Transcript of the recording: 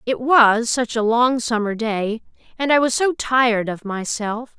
It was such a long summer day, and I was so tired of myself